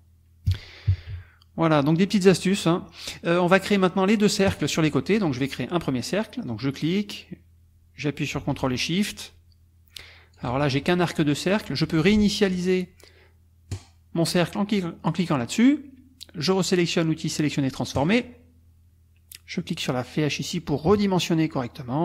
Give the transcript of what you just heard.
Voilà, donc des petites astuces. Hein. On va créer maintenant les deux cercles sur les côtés. Donc je vais créer un premier cercle. Donc je clique, j'appuie sur CTRL et SHIFT. Alors là, j'ai qu'un arc de cercle. Je peux réinitialiser mon cercle en cliquant là-dessus. Je resélectionne l'outil sélectionner transformer. Je clique sur la flèche ici pour redimensionner correctement.